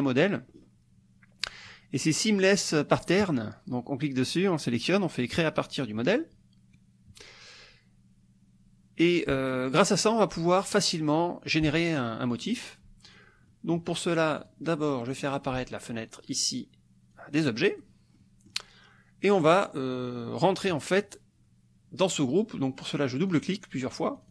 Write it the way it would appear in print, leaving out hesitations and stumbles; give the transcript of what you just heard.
modèle. Et c'est Seamless Pattern. Donc on clique dessus, on sélectionne, on fait créer à partir du modèle. Et grâce à ça, on va pouvoir facilement générer un motif. Donc pour cela, d'abord, je vais faire apparaître la fenêtre ici des objets. Et on va rentrer en fait dans ce groupe. Donc pour cela, je double-clique plusieurs fois.